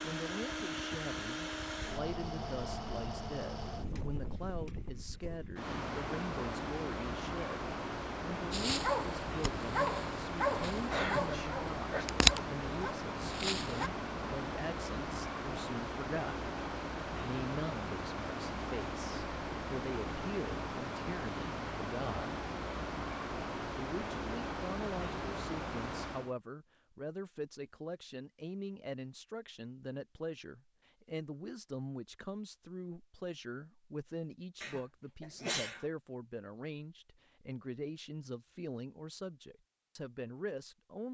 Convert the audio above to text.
When the lamp is shattered, light in the dust lies dead. When the cloud is scattered, the rainbow's glory is shed. When the lamp is broken, sweet tones will never die. When the lips have spoken, old accents are soon forgot. Name none those marks of face, for they appeal from tyranny to God. The rigidly chronological sequence, however, rather fits a collection aiming at instruction than at pleasure, and the wisdom which comes through pleasure within each book the pieces have therefore been arranged in gradations of feeling or subject, have been risked only